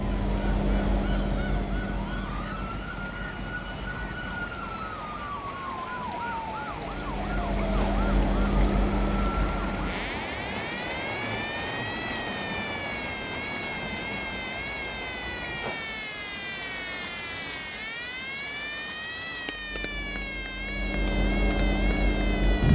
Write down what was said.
(no speech)